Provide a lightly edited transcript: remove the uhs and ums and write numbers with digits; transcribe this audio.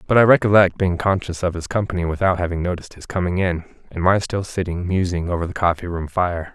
But I recollect being conscious of his company without having noticed his coming in, and my still sitting musing over the coffee room fire.